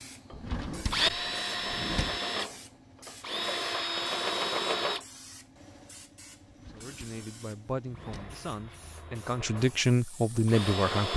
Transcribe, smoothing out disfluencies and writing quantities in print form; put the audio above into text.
Originated by budding from the sun and contradiction of the nebular hypothesis.